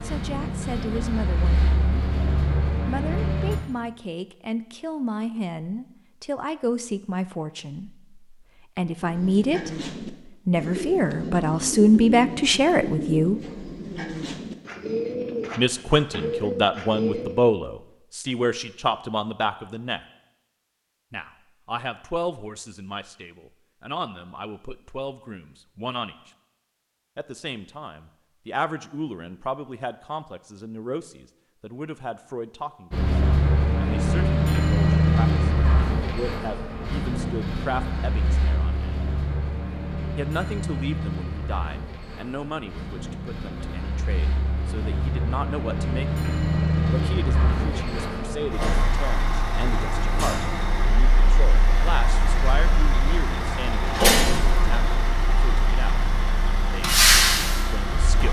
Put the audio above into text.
So Jack said to his mother one day, "Mother, bake my cake and kill my hen till I go seek my fortune. And if I meet it, never fear, but I'll soon be back to share it with you." Miss Quinton killed that one with the bolo. See where she chopped him on the back of the neck. Now, I have 12 horses in my stable, and on them I will put 12 grooms, one on each. At the same time, the average Ulleran probably had complexes and neuroses that would have had Freud talking to himself, and they certainly indulged in practice would have even stood Krafft Ebing's hair on him. He had nothing to leave them when he died, and no money with which to put them to any trade, so that he did not know what to make of them. But he has been preaching this crusade against the Terrans and against Jacquard, and new control. At last, the squire grew weary of standing at the tavern, so he took it out. They